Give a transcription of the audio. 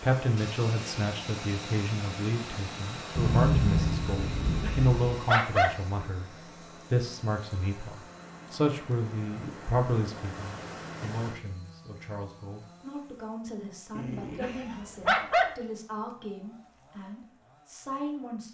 Captain Mitchell had snatched at the occasion of leave-taking to remark to Mrs. Gold, in a low confidential mutter, "This marks an epoch." Such were the, properly speaking, emotions of Charles Gold. Not to counsel his son, but let him hasten till his hour came, and, sighing once